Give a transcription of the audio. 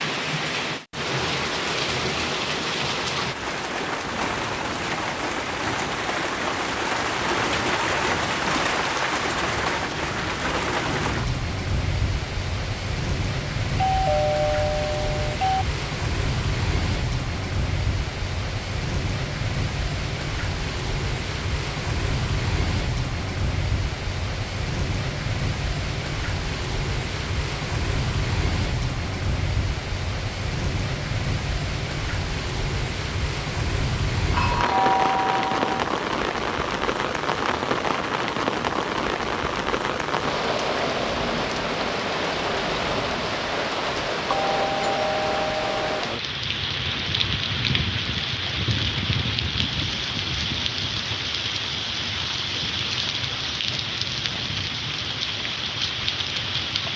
(no speech)